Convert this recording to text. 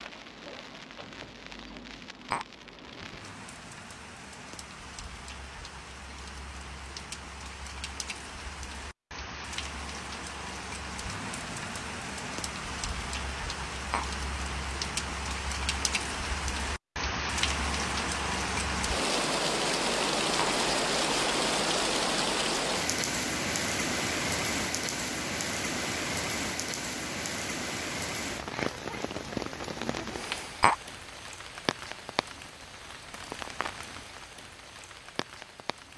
(no speech)